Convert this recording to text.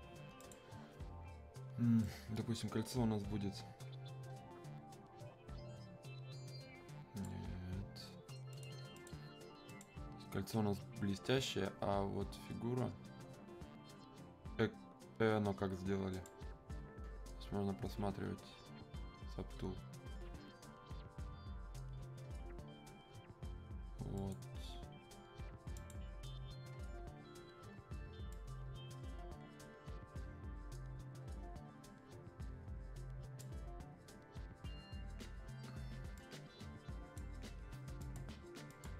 Допустим, кольцо у нас будет... Нет. Кольцо у нас блестящее, а вот фигура... оно как сделали. Здесь можно просматривать сабтул. Вот.